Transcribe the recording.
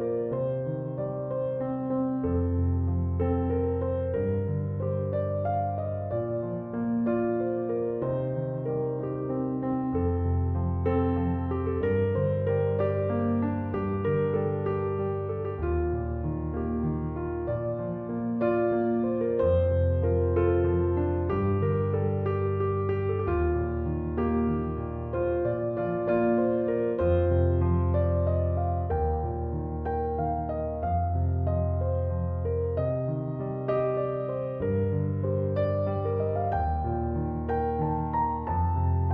(no speech)